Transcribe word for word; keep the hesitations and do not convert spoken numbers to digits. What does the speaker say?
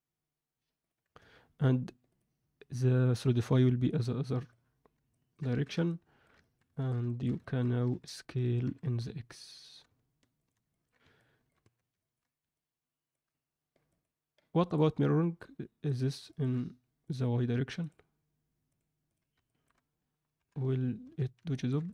and the solidify will be as the other direction, and you can now scale in the X. What about mirroring? Is this in the Y direction? Will it do job?